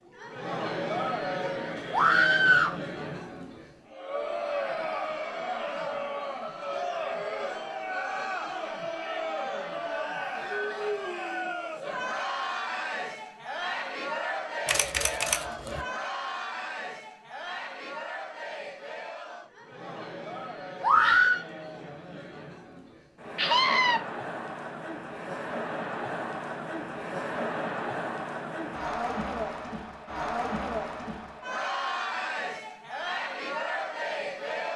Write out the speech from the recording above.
(no speech)